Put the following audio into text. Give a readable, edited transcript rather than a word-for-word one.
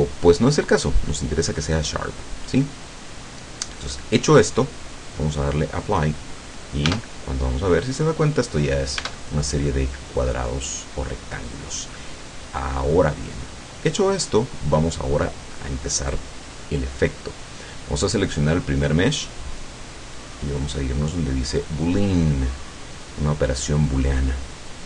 pues no es el caso, nos interesa que sea sharp, ¿sí? Entonces, hecho esto, vamos a darle apply y cuando vamos a ver, si se da cuenta, esto ya es una serie de cuadrados o rectángulos. Ahora bien, hecho esto, vamos ahora a empezar el efecto. Vamos a seleccionar el primer mesh y vamos a irnos donde dice boolean, una operación booleana.